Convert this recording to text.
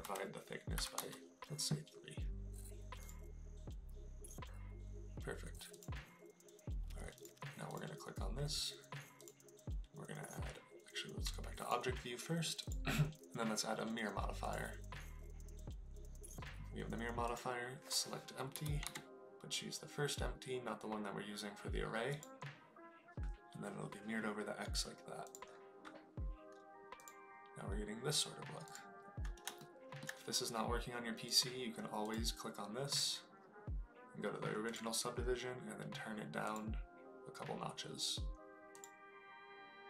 divide the thickness by, let's say 3. Perfect. All right, now we're gonna click on this. We're gonna add, actually let's go back to object view first, and then let's add a mirror modifier. We have the mirror modifier, select empty, but choose the first empty, not the one that we're using for the array. And then it'll be mirrored over the X like that. Now we're getting this sort of look. If this is not working on your PC, you can always click on this and go to the original subdivision and then turn it down a couple notches.